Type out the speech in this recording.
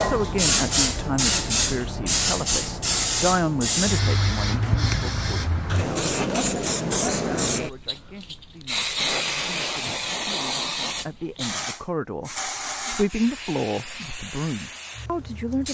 So again, at the time of the conspiracy of Caiaphas, Dion was meditating one evening and saw the 14 tables. There were gigantic female at the end of the corridor, sweeping the floor with the broom. How did you learn to